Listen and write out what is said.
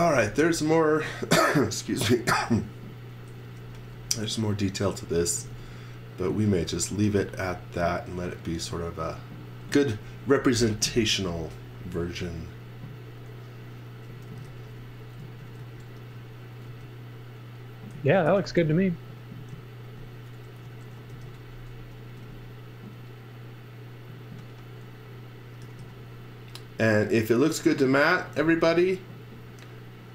All right, there's more, excuse me, there's more detail to this, but we may just leave it at that and let it be sort of a good representational version. Yeah, that looks good to me. And if it looks good to Matt, everybody,